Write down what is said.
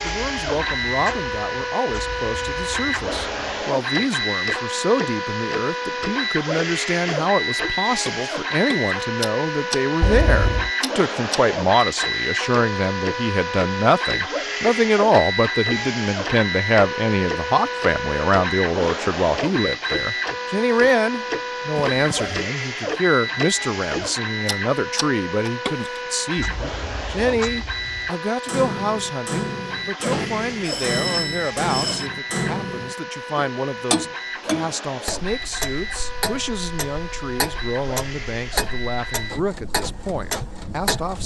The worms Welcome Robin got were always close to the surface, while these worms were so deep in the earth that Peter couldn't understand how it was possible for anyone to know that they were there. He took them quite modestly, assuring them that he had done nothing at all, but that he didn't intend to have any of the Hawk family around the old orchard while he lived there. Jenny Wren! No one answered him. He could hear Mr. Wren singing in another tree, but he couldn't see them. Jenny, I've got to go house hunting, but you'll find me there or hereabouts if it happens that you find one of those cast-off snake suits. Bushes and young trees grow along the banks of the Laughing Brook at this point. Cast-off